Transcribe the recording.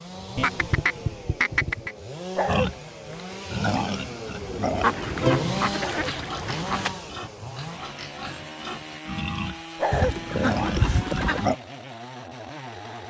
(no speech)